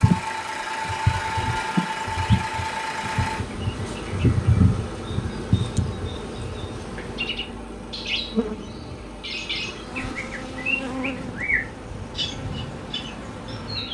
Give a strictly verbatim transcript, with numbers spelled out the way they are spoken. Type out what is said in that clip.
(no speech)